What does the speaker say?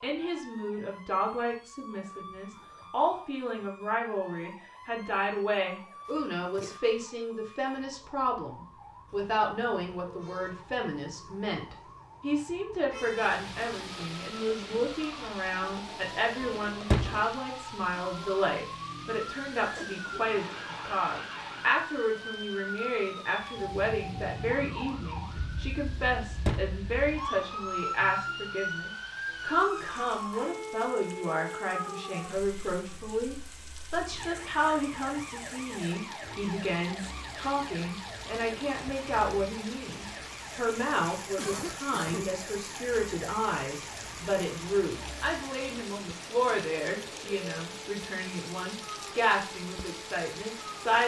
In his mood of dog-like submissiveness, all feeling of rivalry had died away. Una was facing the feminist problem, without knowing what the word feminist meant. He seemed to have forgotten everything and was looking around at everyone with a childlike smile of delight, but it turned out to be quite a cause. Afterwards, when we were married after the wedding that very evening, she confessed and very touchingly asked forgiveness. Come, what a fellow you are, cried Grushenka reproachfully. That's just how he comes to see me. He began talking, and I can't make out what he means. Her mouth was as kind as her spirited eyes, but it drooped. I've laid him on the floor there, she announced, returning at once, gasping with excitement.